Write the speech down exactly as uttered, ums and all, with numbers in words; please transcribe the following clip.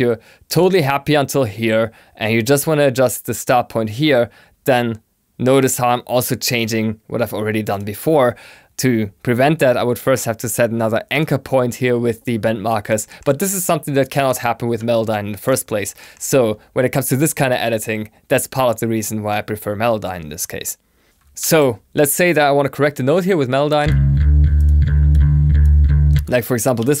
you're totally happy until here and you just want to adjust the start point here, then notice how I'm also changing what I've already done before. To prevent that, I would first have to set another anchor point here with the bend markers, but this is something that cannot happen with Melodyne in the first place. So when it comes to this kind of editing, that's part of the reason why I prefer Melodyne in this case. So let's say that I want to correct a note here with Melodyne. Like for example this